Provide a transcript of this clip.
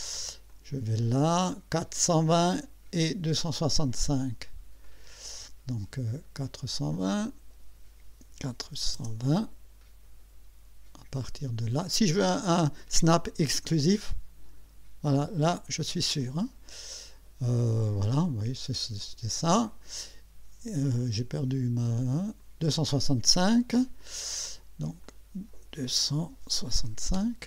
Je vais là, 420 et 265. Donc 420, à partir de là. Si je veux un snap exclusif, voilà, là je suis sûr. Hein. Voilà, oui, c'était ça. J'ai perdu ma 265. Donc 265.